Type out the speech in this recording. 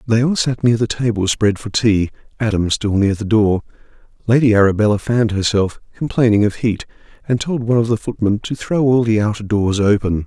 They all sat near the table spread for tea, Adam still near the door. Lady Arabella fanned herself, complaining of heat, and told one of the footmen to throw all the outer doors open.